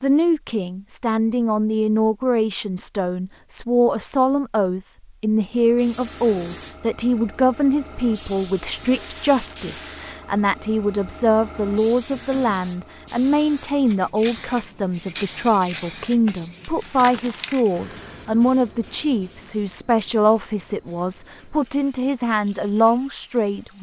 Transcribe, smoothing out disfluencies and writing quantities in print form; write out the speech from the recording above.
The new king, standing on the inauguration stone, swore a solemn oath, in the hearing of all, that he would govern his people with strict justice, and that he would observe the laws of the land and maintain the old customs of the tribe or kingdom. He put by his sword, and one of the chiefs, whose special office it was, put into his hand a long, straight,